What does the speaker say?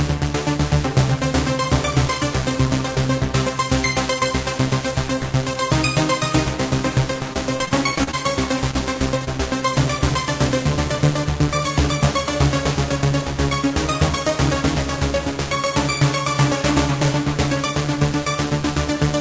(no speech)